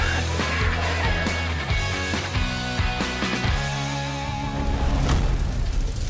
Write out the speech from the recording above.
(no speech)